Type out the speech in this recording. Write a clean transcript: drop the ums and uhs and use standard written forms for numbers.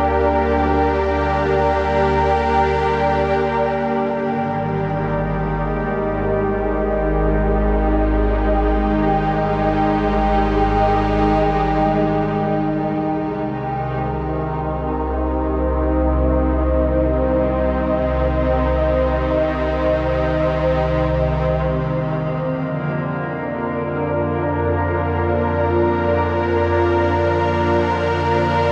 (no speech)